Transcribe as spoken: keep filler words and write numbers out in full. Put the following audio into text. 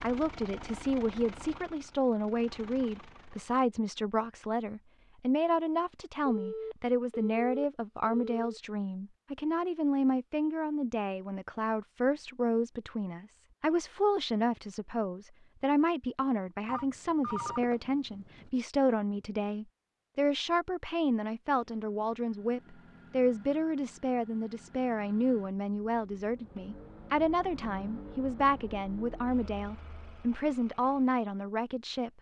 I looked at it to see what he had secretly stolen away to read, besides Mister Brock's letter, and made out enough to tell me that it was the narrative of Armadale's dream. I cannot even lay my finger on the day when the cloud first rose between us. I was foolish enough to suppose that I might be honored by having some of his spare attention bestowed on me today. There is sharper pain than I felt under Waldron's whip. There is bitterer despair than the despair I knew when Manuel deserted me. At another time, he was back again with Armadale, imprisoned all night on the wrecked ship.